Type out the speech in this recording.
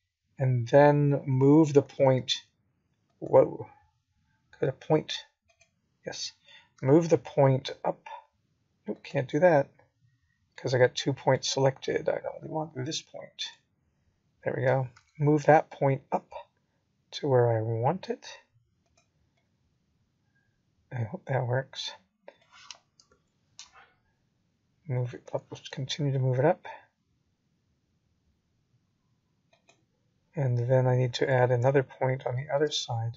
and then move the point. Whoa, got a point. Yes, move the point up. Nope, can't do that because I got 2 points selected. I only want this point. There we go. Move that point up to where I want it. I hope that works. Move it up. Let's continue to move it up. And then I need to add another point on the other side.